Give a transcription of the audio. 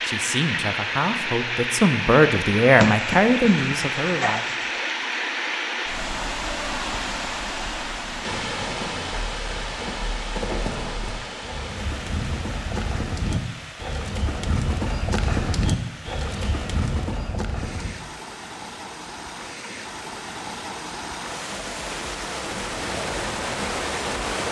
She seemed to have a half-hope that some bird of the air might carry the news of her arrival.